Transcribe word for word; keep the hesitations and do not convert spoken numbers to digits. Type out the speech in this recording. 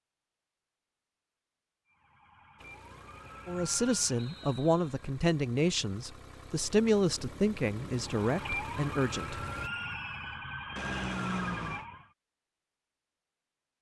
For a citizen of one of the contending nations, the stimulus to thinking is direct and urgent.